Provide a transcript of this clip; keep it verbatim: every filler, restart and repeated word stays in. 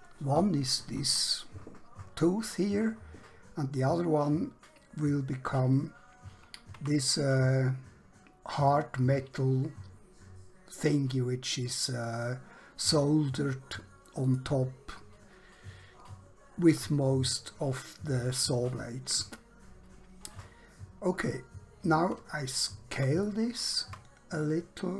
One is this tooth here, and the other one will become this uh, hard metal thingy which is uh, soldered on top with most of the saw blades. Okay, now I scale this a little